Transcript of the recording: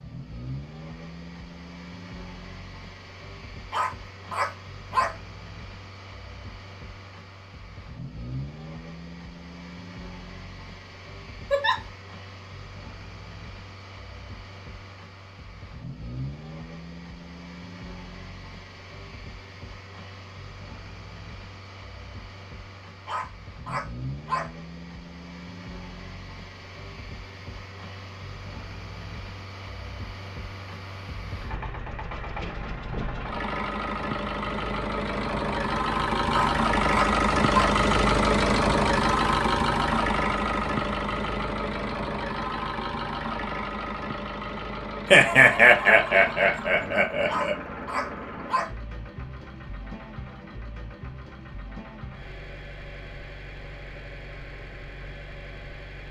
(no speech)